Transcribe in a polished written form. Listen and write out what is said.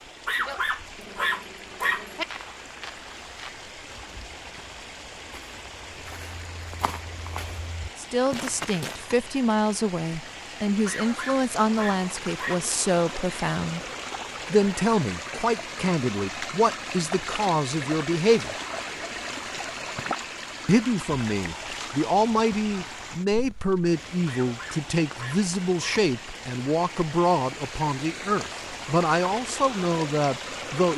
Still distinct 50 miles away, and whose influence on the landscape was so profound. Then tell me, quite candidly, what is the cause of your behavior? Hidden from me, the Almighty may permit evil to take visible shape and walk abroad upon the earth. But I also know that, though